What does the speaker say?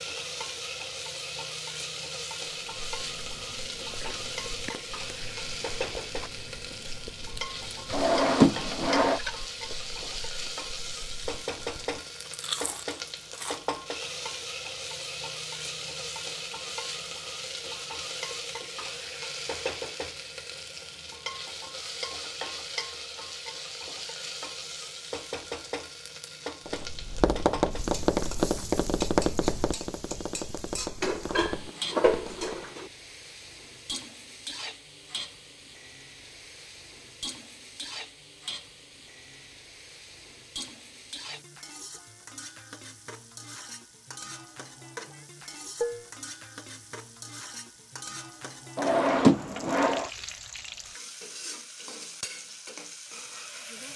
(no speech)